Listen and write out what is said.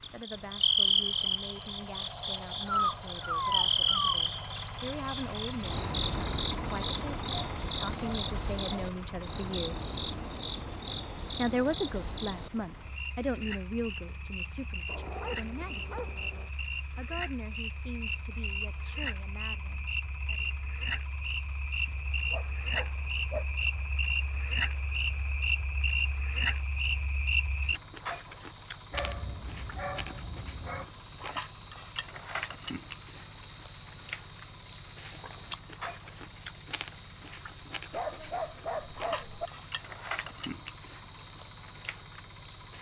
Instead of a bashful youth and maiden gasping out monosyllables at awful intervals, here we have an old man and a child, quite acquainted, talking as if they had known each other for years. Now there was a ghost last month. I don't mean a real ghost in the supernatural, but in a magazine. A gardener who seemed to be, yet surely a mad one.